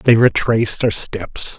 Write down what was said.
They retraced our steps.